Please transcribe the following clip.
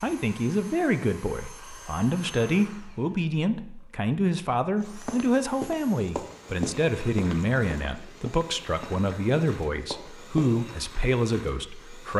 I think he's a very good boy, fond of study, obedient, kind to his father and to his whole family. But instead of hitting the marionette, the book struck one of the other boys, who, as pale as a ghost,